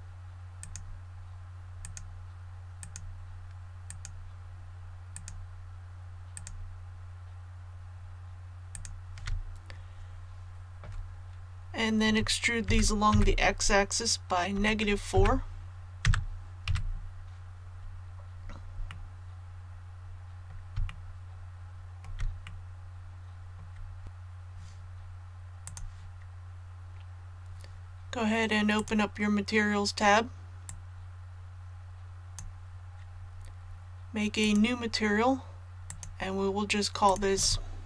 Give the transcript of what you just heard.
And then extrude these along the x-axis by -4. Go ahead and open up your Materials tab. Make a new material, and we will just call this